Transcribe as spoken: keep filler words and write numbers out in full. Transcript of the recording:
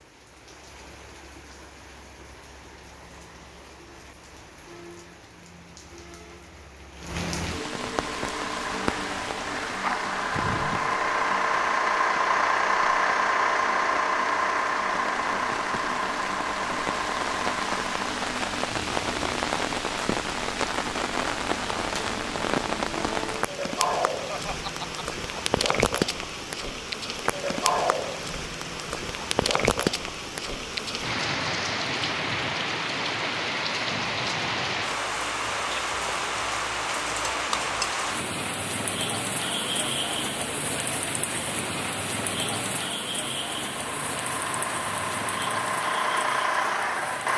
(no speech)